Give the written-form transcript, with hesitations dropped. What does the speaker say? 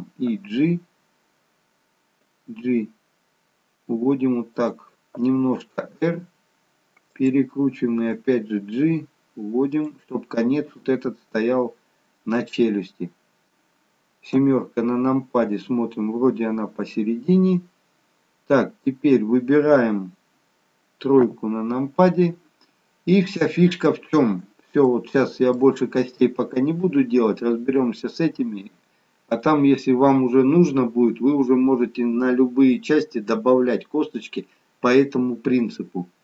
и G. Вводим вот так. Немножко R. Перекручиваем и опять же G. Вводим, чтобы конец вот этот стоял на челюсти. Семерка на нампаде. Смотрим, вроде она посередине. Так, теперь выбираем тройку на нампаде. И вся фишка в чем? Все, вот сейчас я больше костей пока не буду делать. Разберемся с этими. А там, если вам уже нужно будет, вы уже можете на любые части добавлять косточки по этому принципу.